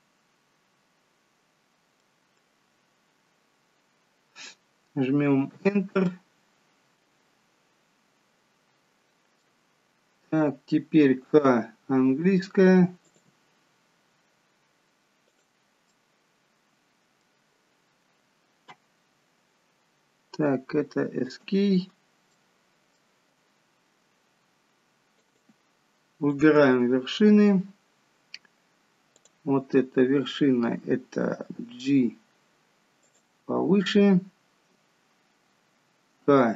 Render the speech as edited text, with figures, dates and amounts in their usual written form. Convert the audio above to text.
Жмем Enter. Так, теперь К английская. Так, это SK. Выбираем вершины. Вот эта вершина, это G повыше. К